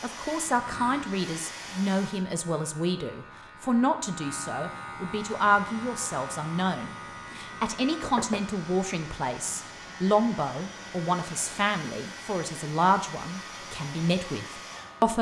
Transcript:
Of course, our kind readers know him as well as we do, for not to do so would be to argue yourselves unknown. At any continental watering place, Longbow, or one of his family, for it is a large one, can be met with.